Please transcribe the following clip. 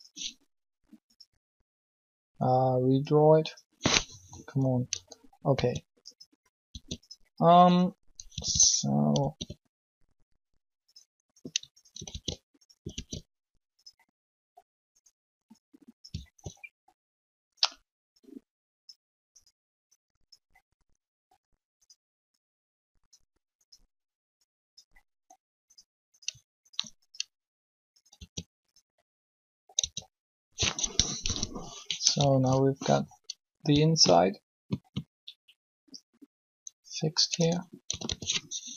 Redraw it. Come on. Okay. So now we've got the inside fixed here.